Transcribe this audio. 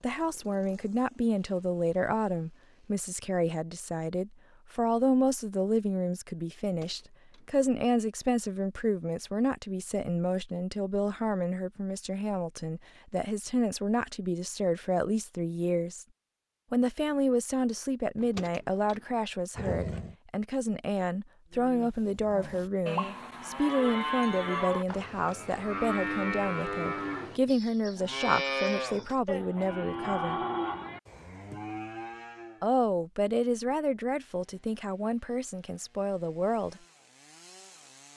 The housewarming could not be until the later autumn, Mrs. Carey had decided, for although most of the living rooms could be finished, Cousin Anne's expensive improvements were not to be set in motion until Bill Harmon heard from Mr. Hamilton that his tenants were not to be disturbed for at least 3 years. When the family was sound asleep at midnight, a loud crash was heard, and Cousin Anne, throwing open the door of her room, speedily informed everybody in the house that her bed had come down with her, giving her nerves a shock from which they probably would never recover. Oh, but it is rather dreadful to think how one person can spoil the world.